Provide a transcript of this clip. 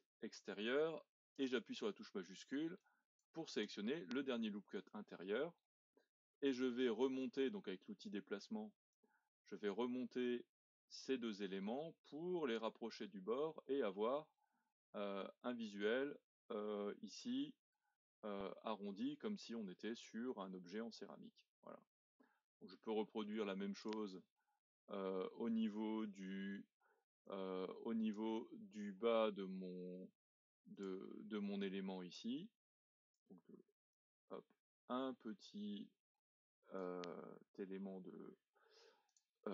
extérieur et j'appuie sur la touche majuscule pour sélectionner le dernier loop cut intérieur. Et je vais remonter, donc avec l'outil déplacement, je vais remonter ces deux éléments pour les rapprocher du bord et avoir un visuel ici arrondi comme si on était sur un objet en céramique. Voilà. Donc je peux reproduire la même chose au niveau du bas de mon élément ici. Donc, hop, un petit élément